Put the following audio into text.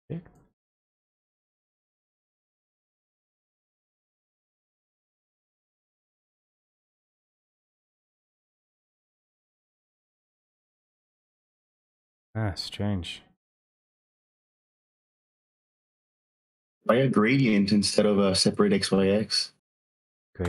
ठीक, strange. Why a gradient instead of a separate x, y, x?